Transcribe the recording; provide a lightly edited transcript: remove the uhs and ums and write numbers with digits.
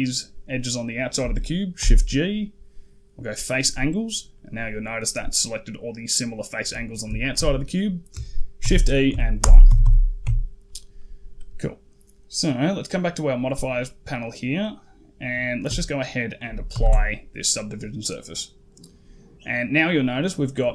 these edges on the outside of the cube, Shift G, we'll go face angles, and now you'll notice that selected all these similar face angles on the outside of the cube, Shift E and 1. Cool. So let's come back to our modifiers panel here, and let's just go ahead and apply this subdivision surface. And now you'll notice we've got